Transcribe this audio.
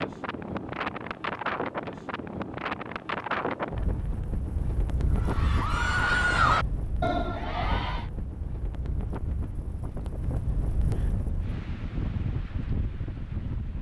(no speech)